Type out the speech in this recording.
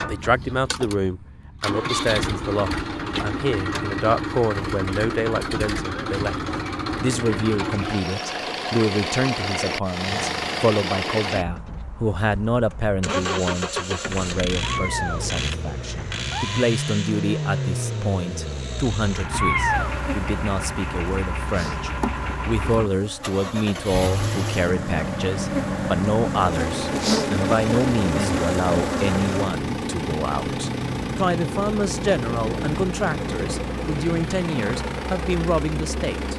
They dragged him out of the room and up the stairs into the loft, and here, in a dark corner where no daylight could enter, they left him. This review completed, Louis returned to his apartment, followed by Colbert, who had not apparently warmed with one ray of personal satisfaction. He placed on duty at this point 200 Swiss, who did not speak a word of French, with orders to admit all who carried packages, but no others, and by no means to allow anyone to go out. By the farmers general and contractors who during 10 years have been robbing the state.